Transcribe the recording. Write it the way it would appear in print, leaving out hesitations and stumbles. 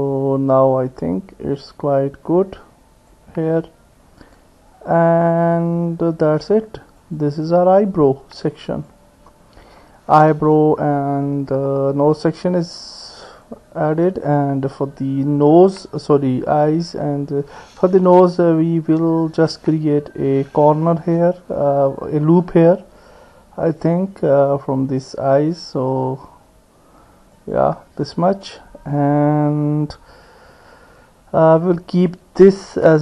So now I think it's quite good here, and that's it. This is our eyebrow section. Eyebrow and nose section is added, and for the eyes, and for the nose we will just create a corner here, a loop here, I think, from this eyes. So yeah, this much, and we'll keep this as